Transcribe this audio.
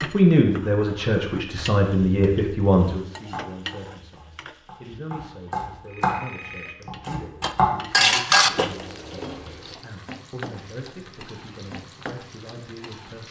If we knew that there was a church which decided in the year 51 to have ceased the uncircumcised, it is only so because there was another church that did it, who decided to put the laws of God into account. It wasn't a heretic because he's an expressed his idea of perfect